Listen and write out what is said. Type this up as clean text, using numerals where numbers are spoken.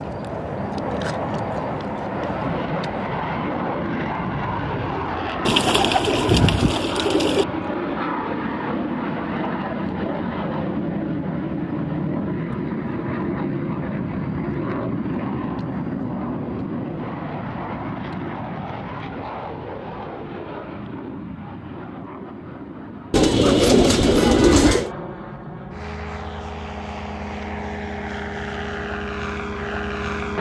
(no speech)